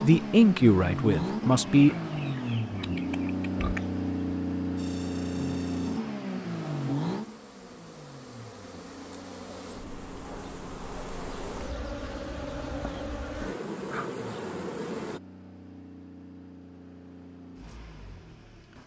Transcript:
The ink you write with must be